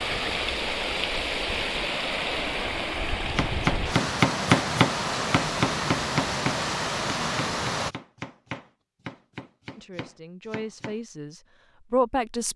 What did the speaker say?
Interesting, joyous faces brought back